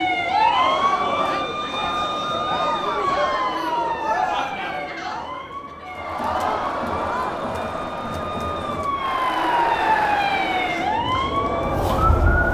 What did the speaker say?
(no speech)